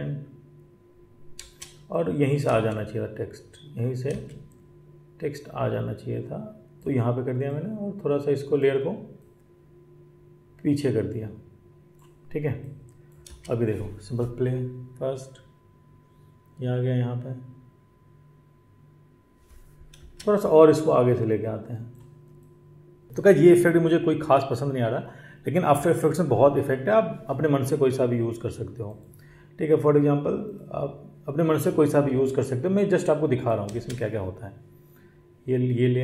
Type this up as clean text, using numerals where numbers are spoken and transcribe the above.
और यहीं से आ जाना चाहिए था टेक्स्ट, यहीं से टेक्स्ट आ जाना चाहिए था, तो यहाँ पे कर दिया मैंने और थोड़ा सा इसको लेयर को पीछे कर दिया। ठीक है, अभी देखो सिंपल प्ले फर्स्ट, ये आ गया। यहाँ पे थोड़ा सा और इसको आगे से लेके आते हैं। तो क्या ये इफेक्ट मुझे कोई खास पसंद नहीं आ रहा, लेकिन आफ्टर इफेक्ट्स में बहुत इफेक्ट है, आप अपने मन से कोई सा भी यूज़ कर सकते हो। ठीक है, फॉर एग्जांपल आप अपने मन से कोई सा भी यूज़ कर सकते हो, मैं जस्ट आपको दिखा रहा हूँ कि इसमें क्या क्या होता है। ये ले